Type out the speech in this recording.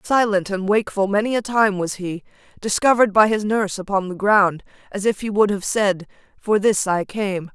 Silent and wakeful many a time was he, discovered by his nurse upon the ground, as if he would have said, "For this I came."